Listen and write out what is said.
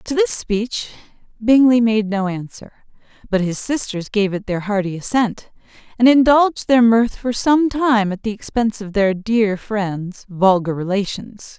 To this speech, Bingley made no answer, but his sisters gave it their hearty assent, and indulged their mirth for some time at the expense of their dear friend's vulgar relations.